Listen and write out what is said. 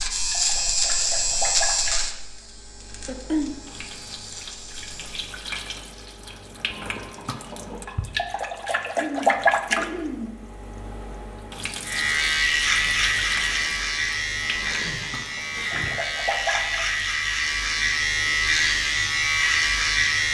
(no speech)